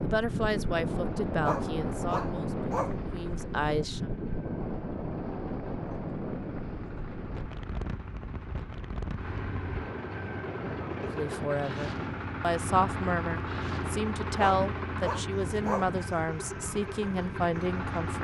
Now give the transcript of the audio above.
The butterfly's wife looked at Balki and saw the most beautiful queen's eyes shine. Forever. By a soft murmur, seemed to tell that she was in her mother's arms, seeking and finding comfort.